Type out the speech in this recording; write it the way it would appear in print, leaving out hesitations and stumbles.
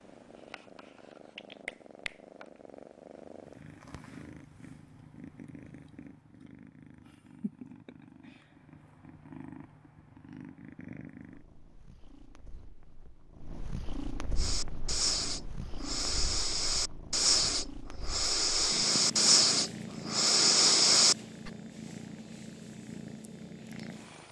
(no speech)